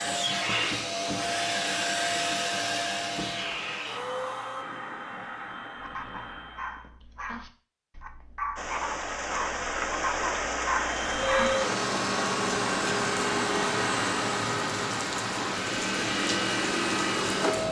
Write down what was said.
(no speech)